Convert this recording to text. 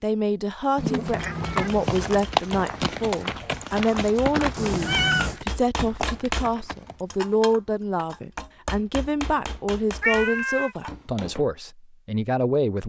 They made a hearty breakfast on what was left the night before, and then they all agreed to set off to the castle of the Lord Dunlavin, and give him back all his gold and silver. On his horse, and he got away with